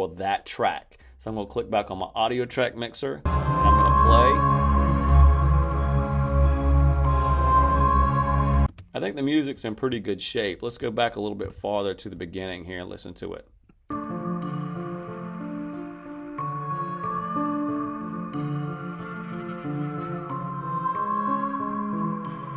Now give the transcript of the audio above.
for that track. So I'm going to click back on my audio track mixer, and I'm going to play. I think the music's in pretty good shape. Let's go back a little bit farther to the beginning here and listen to it.